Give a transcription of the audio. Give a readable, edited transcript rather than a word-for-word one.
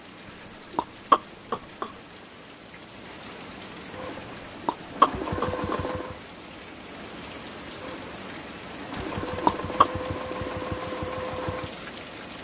(no speech)